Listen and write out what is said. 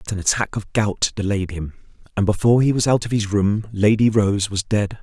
An attack of gout delayed him, and before he was out of his room, Lady Rose was dead.